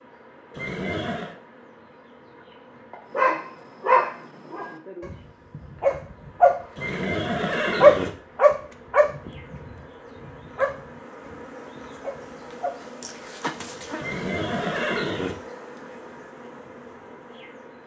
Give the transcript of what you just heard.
Peru.